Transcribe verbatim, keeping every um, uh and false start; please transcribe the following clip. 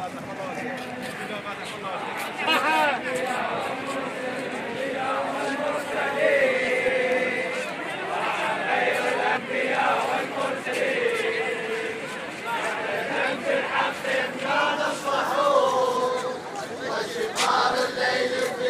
(no speech)